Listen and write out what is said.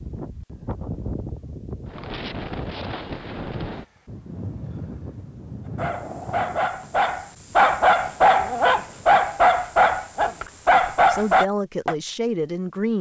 So delicately shaded in green.